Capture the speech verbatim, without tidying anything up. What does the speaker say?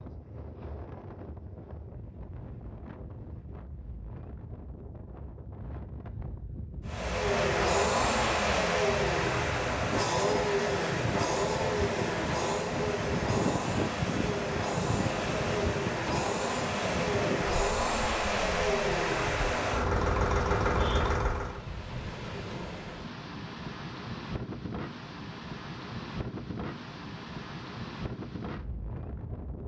(no speech)